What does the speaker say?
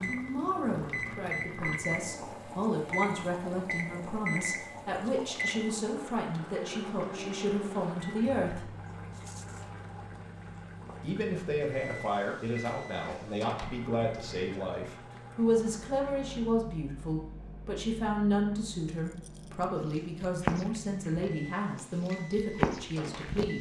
"Tomorrow," cried the princess, all at once recollecting her promise, at which she was so frightened that she thought she should have fallen to the earth. "Even if they have had a fire, it is out now, and they ought to be glad to save life." Who was as clever as she was beautiful, but she found none to suit her, probably because the more sense a lady has, the more difficult she is to please.